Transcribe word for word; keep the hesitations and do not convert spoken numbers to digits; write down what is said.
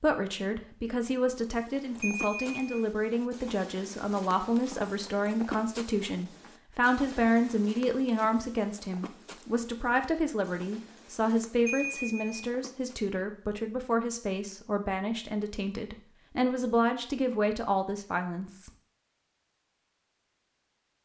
But Richard, because he was detected in consulting and deliberating with the judges on the lawfulness of restoring the Constitution, found his barons immediately in arms against him, was deprived of his liberty, saw his favorites, his ministers, his tutor, butchered before his face, or banished and detainted, and was obliged to give way to all this violence.